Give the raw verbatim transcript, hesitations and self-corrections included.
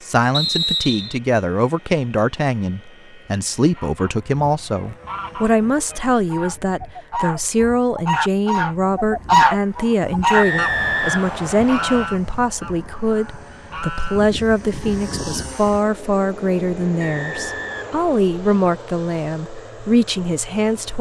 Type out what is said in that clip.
Silence and fatigue together overcame D'Artagnan, and sleep overtook him also. What I must tell you is that though Cyril and Jane and Robert and Anthea enjoyed it as much as any children possibly could, the pleasure of the Phoenix was far, far greater than theirs. "Ollie," remarked the lamb, reaching his hands toward